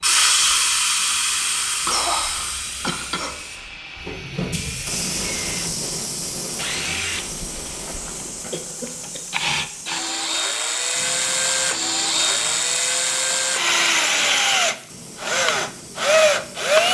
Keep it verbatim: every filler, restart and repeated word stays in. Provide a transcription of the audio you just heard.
(no speech)